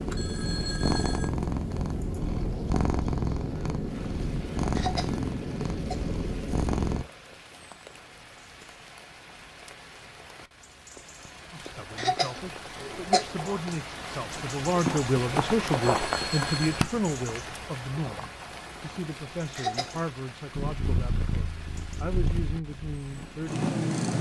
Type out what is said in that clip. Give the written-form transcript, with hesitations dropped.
Which subordinates itself to the larger will of the social group and to the eternal will of the norm. To see the professor in the Harvard Psychological Laboratory, I was using between 30